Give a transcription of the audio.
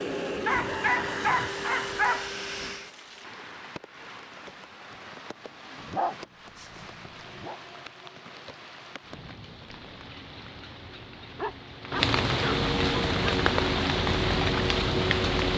(no speech)